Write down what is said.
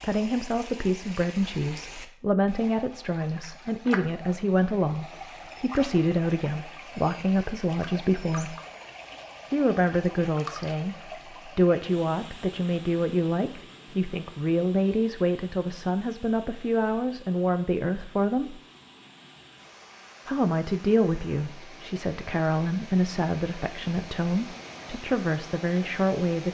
cutting himself a piece of bread and cheese, lamenting at its dryness, and eating it as he went along, he proceeded out again, locking up his lodge as before. "You remember the good old saying, 'Do what you ought, that you may do what you like'? You think real ladies wait until the sun has been up a few hours and warmed the earth for them?" "How am I to deal with you?" she said to Caroline in a sad but affectionate tone, to traverse the very short way that